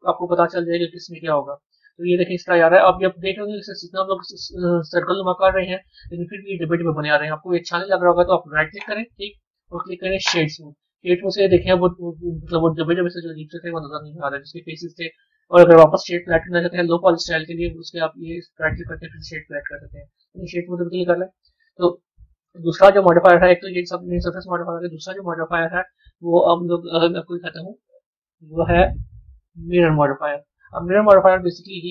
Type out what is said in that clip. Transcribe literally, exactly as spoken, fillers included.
आपको पता चल जाएगा किसमें क्या होगा। तो ये देखें इस तरह आ रहा है। आप ये आप देख रहे हैं जितना हम लोग सर्कल नुमा कर रहे हैं लेकिन फिर भी डब्बे डब्बे बने आ रहे हैं। आपको ये अच्छा नहीं लग रहा होगा तो आप राइट क्लिक करें, ठीक, और क्लिक करें शेड्स में। शेड्स में से देखें वो मतलब वो डब्बे डब्बे से जो अजीब से थे वो नजर नहीं आ रहे जिसके फेसेस थे। और अगर वापस शेड फ्लैट करना चाहते हैं लो पॉली स्टाइल के लिए उसके आप ये राइट क्लिक करके फिर शेड फ्लैट कर सकते हैं। शेड में क्लिक कर लें। तो दूसरा जो मॉडिफायर है, एक तो ये सब सरफेस मॉडिफायर है, दूसरा जो मॉडिफायर है वो हम लोग मैं आपको दिखाता हूँ वो है मिरर मॉडिफायर। अब मिरर मॉडिफायर बेसिकली